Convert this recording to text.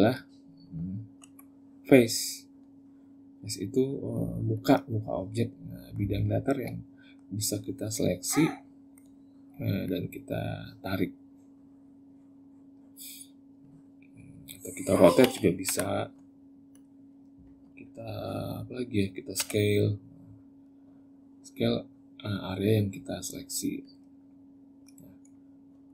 adalah face. Face itu muka objek bidang datar yang bisa kita seleksi dan kita tarik. Atau kita rotate juga bisa. Kita scale area yang kita seleksi.